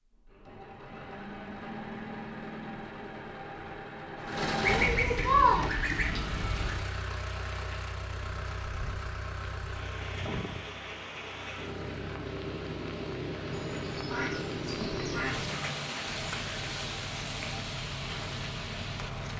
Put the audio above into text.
Oh my god!